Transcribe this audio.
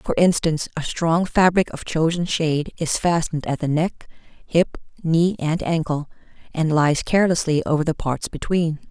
For instance, a strong fabric of chosen shade is fastened at the neck, hip, knee, and ankle, and lies carelessly over the parts between.